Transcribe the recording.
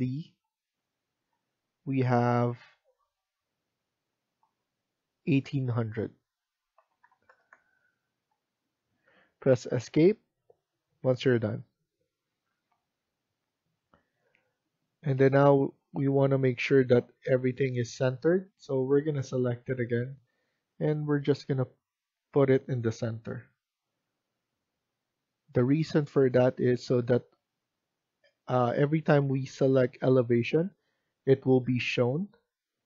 we have 1800. Press escape once you're done. And then now we want to make sure that everything is centered. So we're going to select it again. And we're just going to put it in the center. The reason for that is so that every time we select elevation, it will be shown